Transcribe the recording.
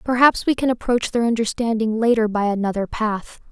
Perhaps we can approach their understanding later by another path.